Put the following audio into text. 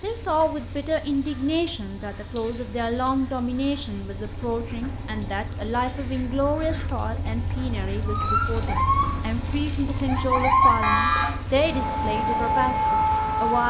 They saw with bitter indignation that the close of their long domination was approaching, and that a life of inglorious toil and penury was before them, and free from the control of Parliament, they displayed a rapacity, a